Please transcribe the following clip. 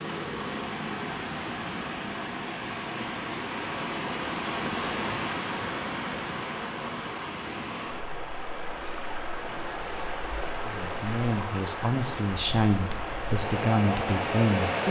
The man who was honestly ashamed has begun to be clean.